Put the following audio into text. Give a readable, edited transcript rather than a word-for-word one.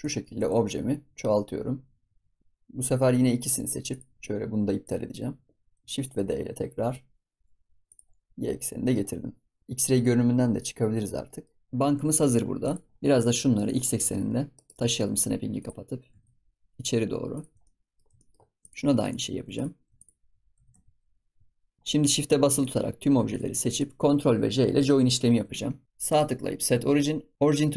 Şu şekilde objemi çoğaltıyorum. Bu sefer yine ikisini seçip şöyle bunu da iptal edeceğim. Shift ve D ile tekrar Y eksenini de getirdim. X-ray görünümünden de çıkabiliriz artık. Bankımız hazır burada. Biraz da şunları X ekseninde taşıyalım, snapping'i kapatıp içeri doğru. Şuna da aynı şey yapacağım. Şimdi Shift'e basılı tutarak tüm objeleri seçip Ctrl ve J ile join işlemi yapacağım. Sağ tıklayıp Set Origin